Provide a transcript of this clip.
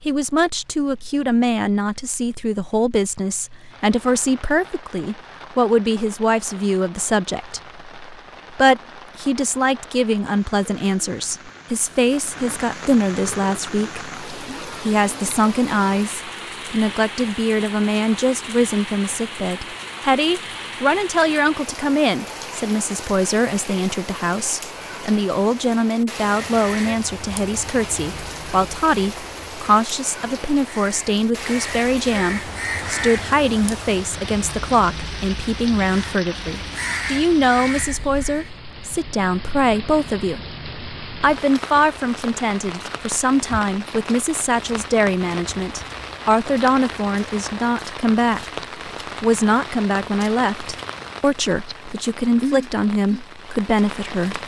He was much too acute a man not to see through the whole business and to foresee perfectly what would be his wife's view of the subject. But he disliked giving unpleasant answers. His face has got thinner this last week. He has the sunken eyes, the neglected beard of a man just risen from a sickbed. "Hetty, run and tell your uncle to come in," said Mrs. Poyser as they entered the house, and the old gentleman bowed low in answer to Hetty's curtsy, while Totty, conscious of a pinafore stained with gooseberry jam, stood hiding her face against the clock and peeping round furtively. "Do you know, Mrs. Poyser? Sit down, pray, both of you. I've been far from contented for some time with Mrs. Satchel's dairy management. Arthur Donnithorne is not come back. Was not come back when I left. Torture that you could inflict on him could benefit her.